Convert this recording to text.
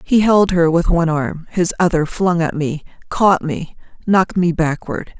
He held her with one arm, his other flung at me, caught me, knocked me backward.